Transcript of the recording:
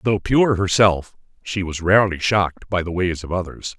Though pure herself, she was rarely shocked by the ways of others.